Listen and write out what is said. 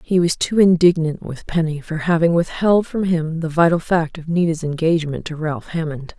He was too indignant with Penny for having withheld from him the vital fact of Nita's engagement to Ralph Hammond.